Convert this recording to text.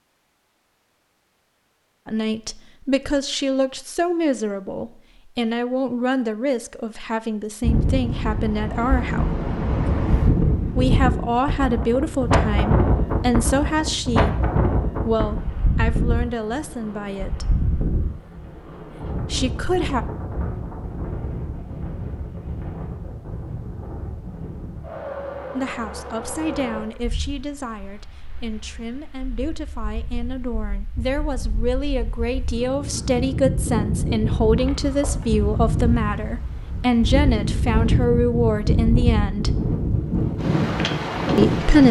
at night because she looked so miserable, and I won't run the risk of having the same thing happen at our house. We have all had a beautiful time, and so has she. Well, I've learned a lesson by it. She could have... the house upside down if she desired, and trim and beautify and adorn. There was really a great deal of steady good sense in holding to this view of the matter, and Janet found her reward in the end.